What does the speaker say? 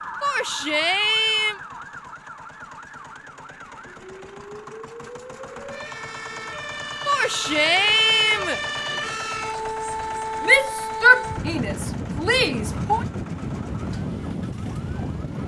For shame! For shame! Mr. Penis, please point.